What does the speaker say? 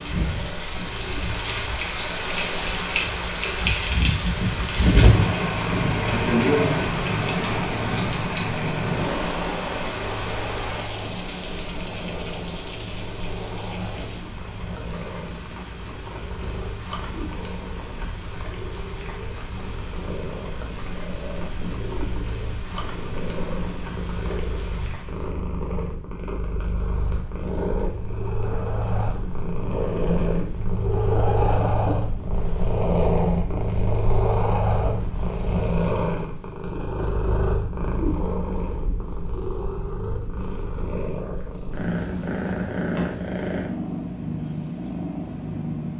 ¿Entendido?